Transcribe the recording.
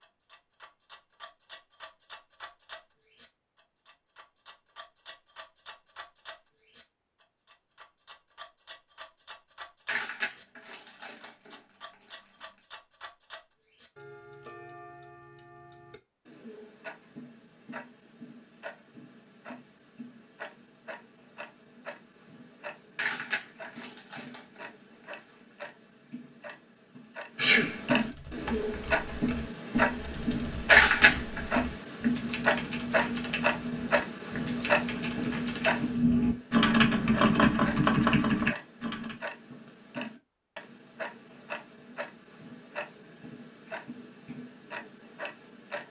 (no speech)